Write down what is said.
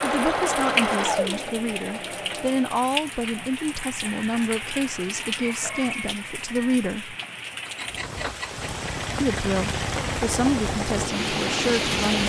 But the book was not interesting to the reader, that in all but an infinitesimal number of cases it gave scant benefit to the reader. The thrill, for some of the contestants were sure to run in